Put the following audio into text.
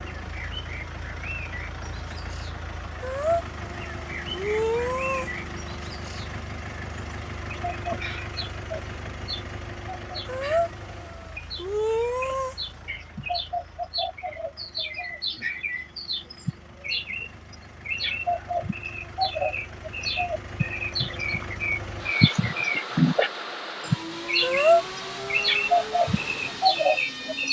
(no speech)